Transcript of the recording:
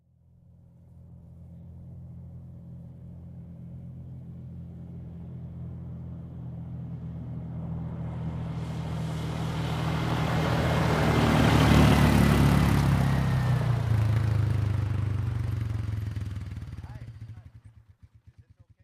(no speech)